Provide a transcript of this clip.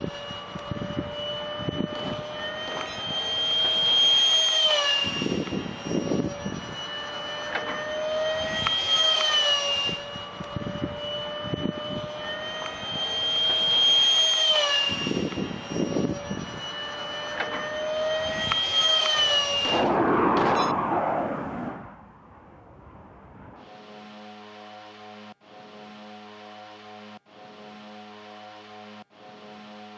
(no speech)